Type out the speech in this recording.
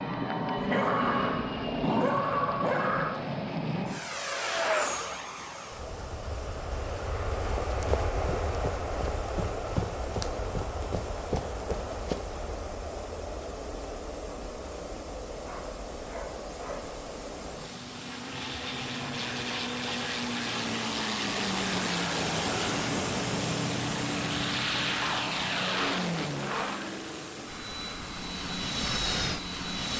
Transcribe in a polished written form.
(no speech)